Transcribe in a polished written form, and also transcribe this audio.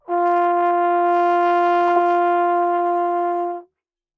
(no speech)